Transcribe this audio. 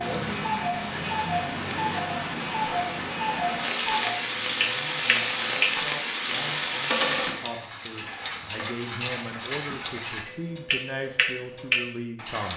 I gave him an order to proceed to Nashville to relieve Thomas.